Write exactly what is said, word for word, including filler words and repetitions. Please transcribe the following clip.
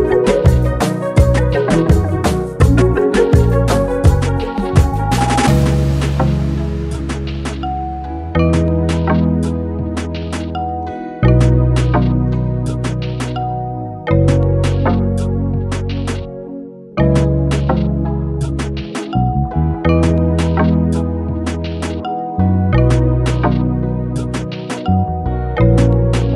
(no speech)